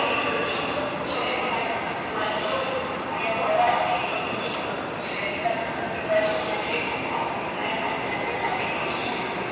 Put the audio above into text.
(no speech)